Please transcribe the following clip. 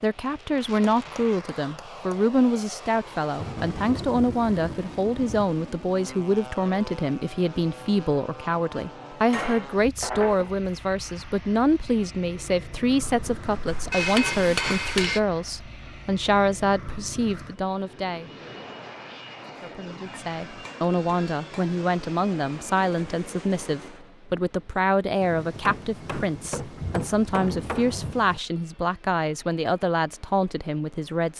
Their captors were not cruel to them, for Reuben was a stout fellow, and thanks to Onawanda could hold his own with the boys who would have tormented him if he had been feeble or cowardly. I have heard great store of women's verses, but none pleased me save 3 sets of couplets I once heard from 3 girls. And Shahrazad perceived the dawn of day. Did say, Onawanda, when he went among them, silent and submissive, but with the proud air of a captive prince, and sometimes a fierce flash in his black eyes when the other lads taunted him with his red